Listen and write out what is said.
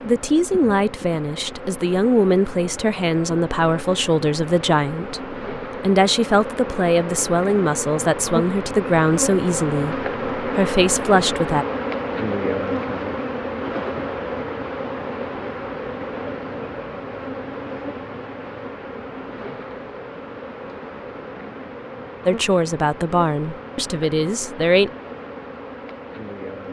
The teasing light vanished as the young woman placed her hands on the powerful shoulders of the giant, and as she felt the play of the swelling muscles that swung her to the ground so easily, her face flushed with that. Their chores about the barn. Worst of it is, there ain't